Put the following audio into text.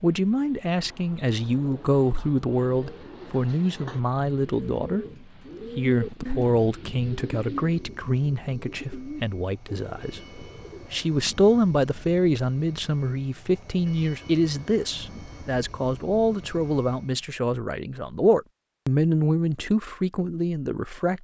Would you mind asking as you go through the world for news of my little daughter?" Here the poor old king took out a great green handkerchief and wiped his eyes. "She was stolen by the fairies on Midsummer Eve 15 years. It is this that has caused all the trouble about Mr. Shaw's writings on the war. Men and women too frequently in the refractory